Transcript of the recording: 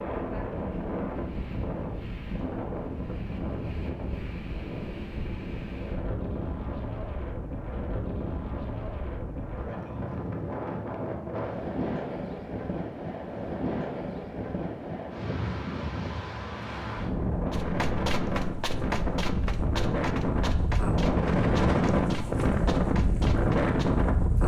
(no speech)